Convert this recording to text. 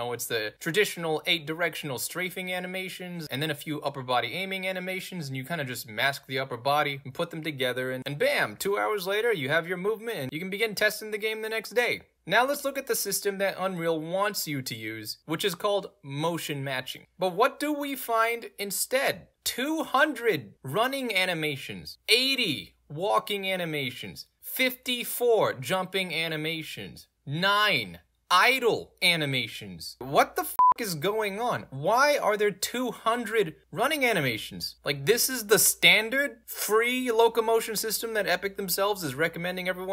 It's the traditional 8-directional strafing animations, and then a few upper body aiming animations, and you kind of just mask the upper body and put them together, and bam, 2 hours later, you have your movement, and you can begin testing the game the next day. Now let's look at the system that Unreal wants you to use, which is called motion matching. But what do we find instead? 200 running animations, 80 walking animations, 54 jumping animations, 9 idle animations. What the f is going on? Why are there 200 running animations? Like, this is the standard free locomotion system that Epic themselves is recommending everyone